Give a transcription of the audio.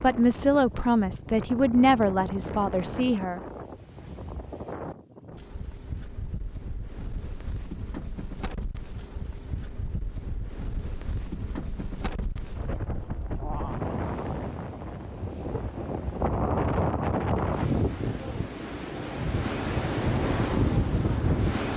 But Mosilo promised that he would never let his father see her.